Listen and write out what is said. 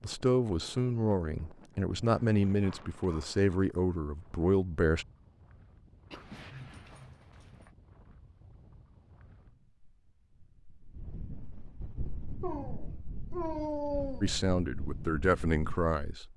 The stove was soon roaring, and it was not many minutes before the savory odor of broiled bear resounded with their deafening cries.